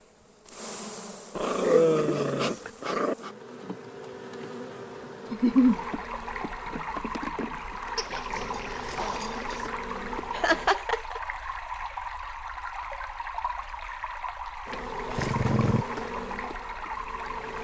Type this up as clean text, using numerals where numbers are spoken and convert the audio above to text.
(no speech)